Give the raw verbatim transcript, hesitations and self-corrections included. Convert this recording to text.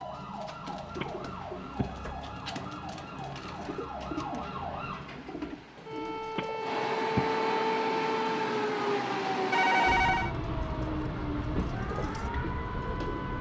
(no speech)